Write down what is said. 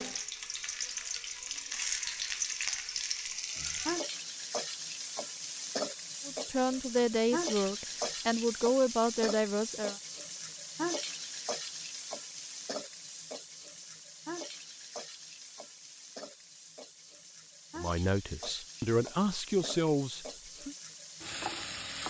Turn to their day's work and would go about their diverse errands. My notice. And ask yourselves